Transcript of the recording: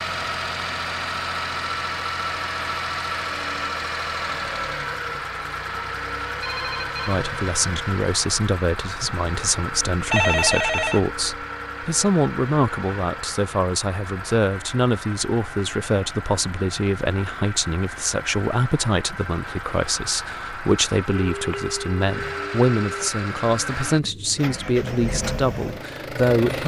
Might have lessened neurosis and diverted his mind to some extent from homosexual thoughts. It's somewhat remarkable that, so far as I have observed, none of these authors refer to the possibility of any heightening of the sexual appetite at the monthly crisis, which they believe to exist in men. Women of the same class, the percentage seems to be at least double, though